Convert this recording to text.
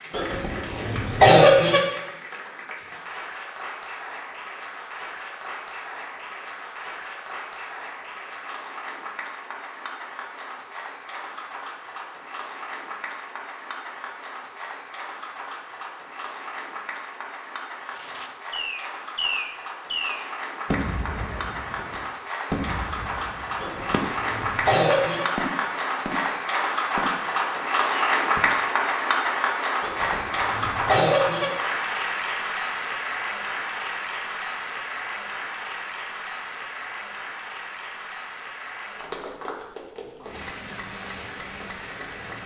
(no speech)